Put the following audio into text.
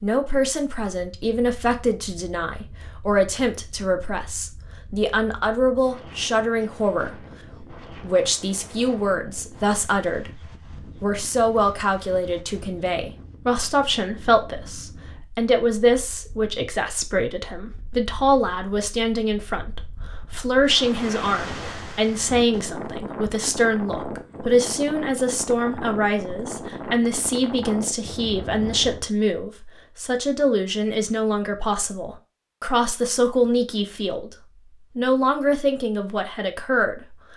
No person present even affected to deny, or attempt to repress, the unutterable, shuddering horror which these few words, thus uttered, were so well calculated to convey. Rostopchín felt this, and it was this which exasperated him. The tall lad was standing in front, flourishing his arm and saying something with a stern look. But as soon as a storm arises, and the sea begins to heave and the ship to move, such a delusion is no longer possible. Cross the Sokolniki field, no longer thinking of what had occurred,